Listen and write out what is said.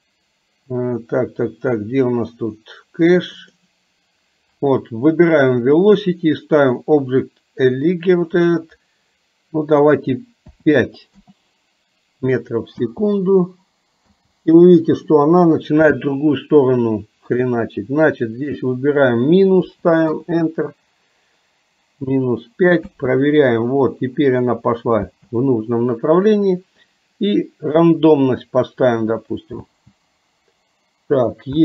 Так, где у нас тут кэш? Вот, выбираем Velocity, ставим Object Eligger, вот этот. Ну, давайте 5 метров в секунду. И вы видите, что она начинает в другую сторону хреначить. Значит, здесь выбираем минус, ставим Enter. Минус 5. Проверяем. Вот, теперь она пошла в нужном направлении. И рандомность поставим, допустим. Так,